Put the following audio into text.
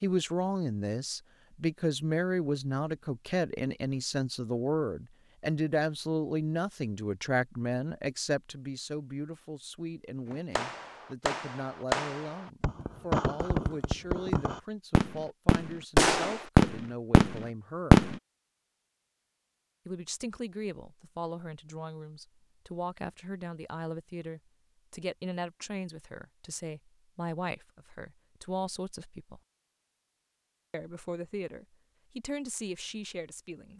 He was wrong in this, because Mary was not a coquette in any sense of the word, and did absolutely nothing to attract men except to be so beautiful, sweet, and winning that they could not let her alone, for all of which surely the Prince of Fault-Finders himself could in no way blame her. It would be distinctly agreeable to follow her into drawing-rooms, to walk after her down the aisle of a theatre, to get in and out of trains with her, to say, "my wife," of her, to all sorts of people. Before the theatre, he turned to see if she shared his feelings.